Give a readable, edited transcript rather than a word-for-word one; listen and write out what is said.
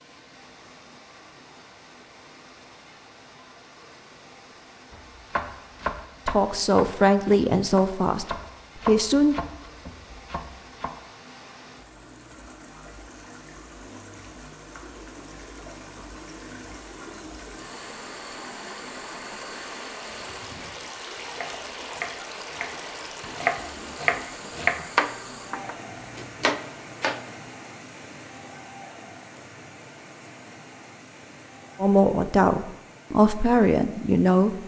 Talked so frankly and so fast. He soon or doubt of Parian, you know.